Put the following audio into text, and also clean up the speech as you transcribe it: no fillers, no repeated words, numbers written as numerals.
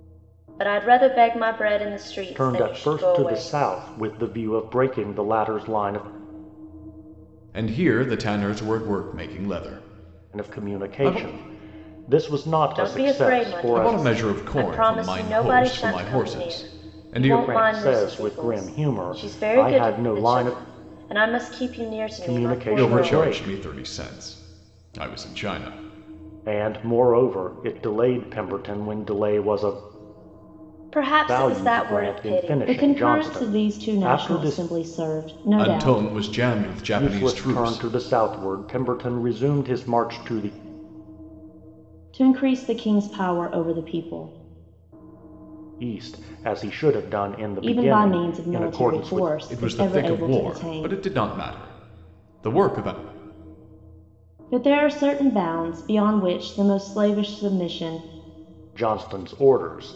But I'd rather beg my bread in the streets than you should go away. Turned at first to the south with the view of breaking the latter's line of... And here the tanners were at work making leather. ...of communication. This was not a success. I bought a measure of corn from mine host for my horses. And you says with grim humor, I had no line of... And I must keep you near to me. Communication overcharged me 30 cents. I was in China. And moreover, it delayed Pemberton when delay was a... Perhaps it was that word of pity. The concurrence of these two National Assemblies served, no doubt. Antone was jammed with Japanese troops. Turned to the southward, Pemberton resumed his march to increase the king's power over the people. East, as he should have done in the beginning, by means of military force. It was the thick of war, but it did not matter. The work of But there are certain bounds beyond which the most slavish submission... Johnston's orders